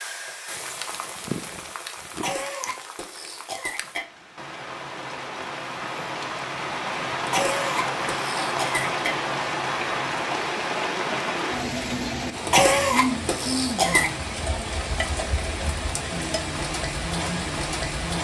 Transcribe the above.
(no speech)